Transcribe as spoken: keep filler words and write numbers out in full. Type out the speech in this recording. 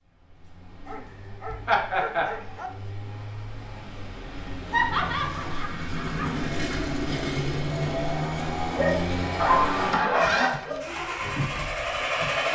(no speech)